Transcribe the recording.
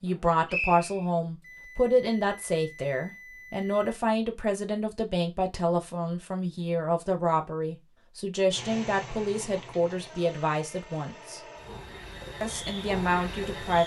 You brought the parcel home, put it in that safe there, and notifying the president of the bank by telephone from here of the robbery, suggesting that police headquarters be advised at once. And the amount you deprived